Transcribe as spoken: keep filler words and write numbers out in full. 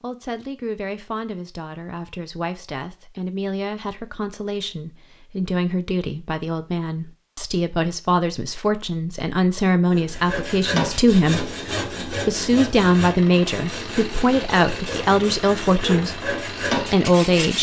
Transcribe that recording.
Old Sedley grew very fond of his daughter after his wife's death, and Amelia had her consolation in doing her duty by the old man. Nasty about his father's misfortunes and unceremonious applications to him was soothed down by the Major, who pointed out that the elder's ill fortunes and old age